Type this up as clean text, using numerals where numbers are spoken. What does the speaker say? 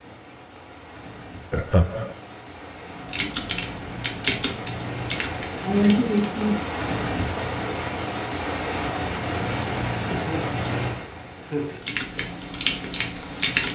(no speech)